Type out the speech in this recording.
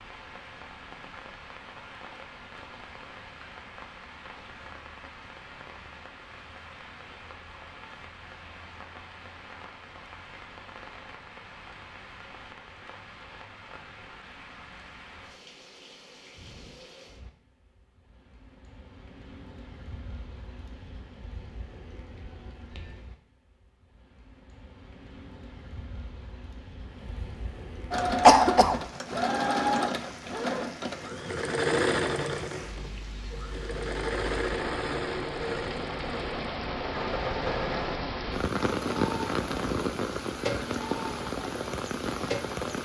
(no speech)